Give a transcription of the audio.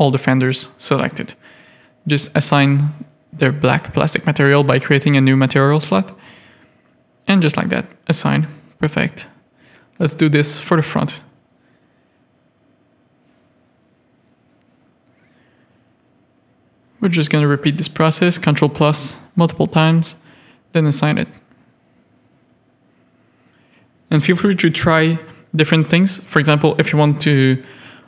all defenders selected. Just assign their black plastic material by creating a new material slot. And just like that, assign. Perfect. Let's do this for the front. We're just going to repeat this process, Ctrl+ multiple times, then assign it. And feel free to try different things. For example, if you want to